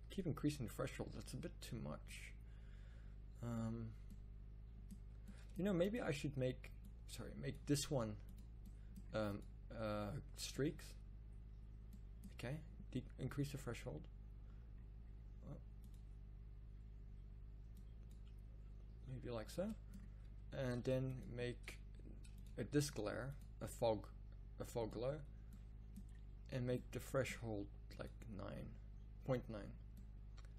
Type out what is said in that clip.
Keep increasing the threshold. That's a bit too much. You know, maybe I should make this one streaks. Okay, increase the threshold. Maybe like so, and then make this glare a fog glow, and make the threshold like 9.9.